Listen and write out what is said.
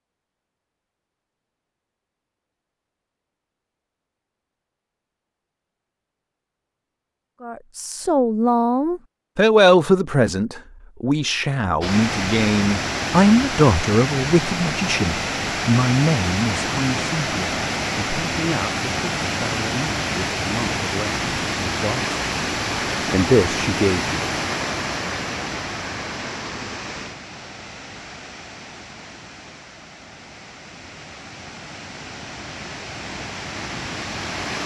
So long. Farewell for the present. We shall meet again. I am the daughter of a wicked magician. My name is Hunsugia. The pointing out the picture that I reached with the monk of West. And this she gave me.